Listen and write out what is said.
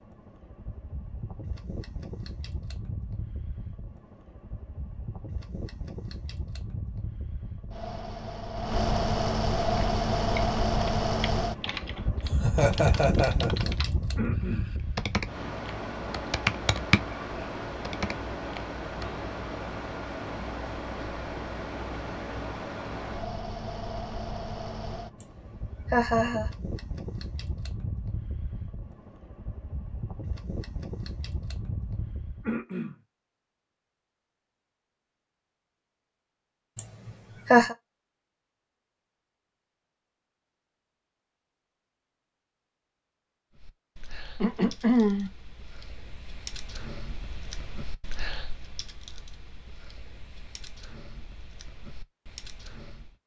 Ha ha ha. Ha ha.